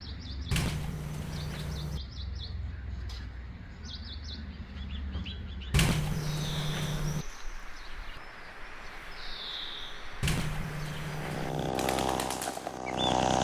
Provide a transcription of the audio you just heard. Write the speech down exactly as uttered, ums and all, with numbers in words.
(no speech)